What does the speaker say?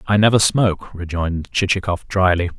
"I never smoke," rejoined Chichikov dryly.